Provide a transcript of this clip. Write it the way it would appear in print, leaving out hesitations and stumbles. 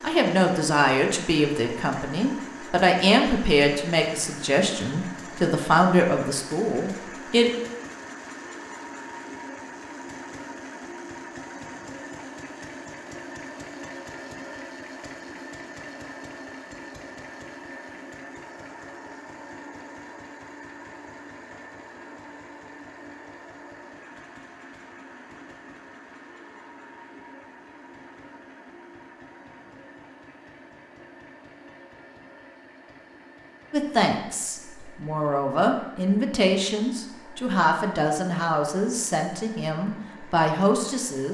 I have no desire to be of their company, but I am prepared to make a suggestion to the founder of the school. With thanks. Moreover, invitations to 6 houses sent to him by hostesses